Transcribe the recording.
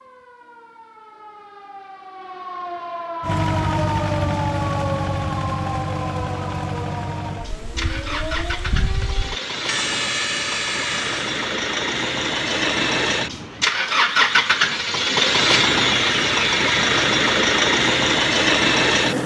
(no speech)